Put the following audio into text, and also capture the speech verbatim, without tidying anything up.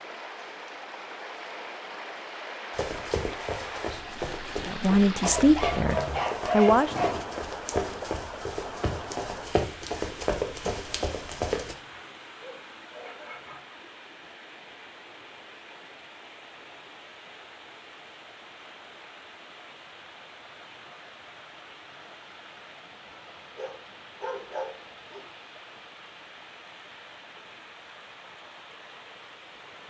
I wanted to sleep there. I watched